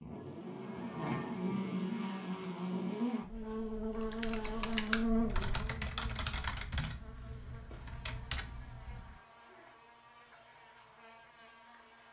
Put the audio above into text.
(no speech)